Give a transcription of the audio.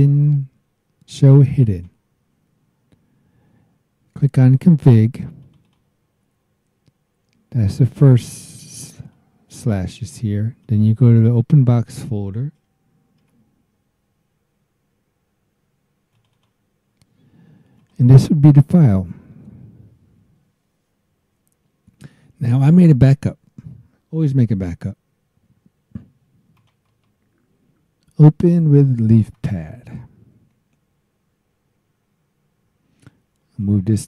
Show hidden. Click on config. That's the first slash is here. Then you go to the open box folder. And this would be the file. Now I made a backup. Always make a backup. Open with LeafPad. Move this